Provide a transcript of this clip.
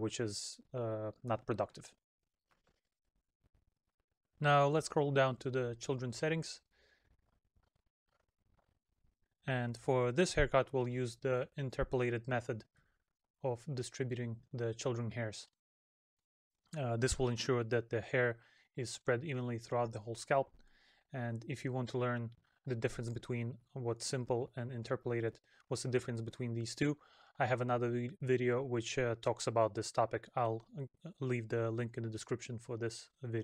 which is not productive. Now let's scroll down to the children settings. And for this haircut, we'll use the interpolated method of distributing the children hairs. This will ensure that the hair is spread evenly throughout the whole scalp. And if you want to learn the difference between what's simple and interpolated, what's the difference between these two, I have another video which talks about this topic. I'll leave the link in the description for this video.